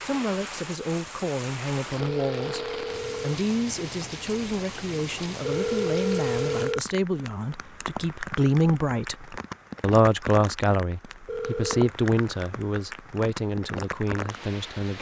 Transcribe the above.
Some relics of his old calling hang upon the walls, and these it is the chosen recreation of a little lame man about the stable-yard to keep gleaming bright. A large glass gallery. He perceived De Winter, who was waiting until the Queen had finished her